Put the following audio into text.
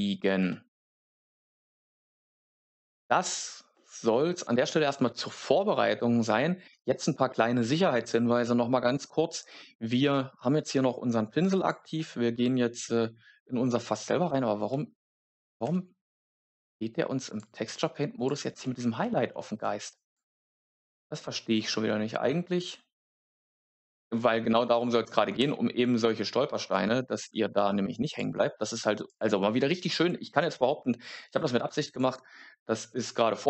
liegen. Das soll es an der Stelle erstmal zur Vorbereitung sein. Jetzt ein paar kleine Sicherheitshinweise noch mal ganz kurz. Wir haben jetzt hier noch unseren Pinsel aktiv. Wir gehen jetzt in unser Fass selber rein. Aber warum geht der uns im Texture Paint Modus jetzt hier mit diesem Highlight auf den Geist? Das verstehe ich schon wieder nicht. Eigentlich, weil genau darum soll es gerade gehen, um eben solche Stolpersteine, dass ihr da nämlich nicht hängen bleibt. Das ist halt also mal wieder richtig schön. Ich kann jetzt behaupten, ich habe das mit Absicht gemacht. Das ist gerade vor